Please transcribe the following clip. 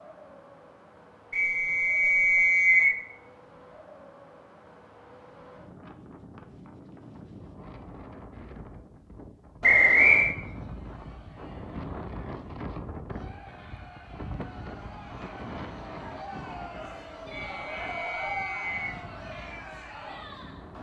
(no speech)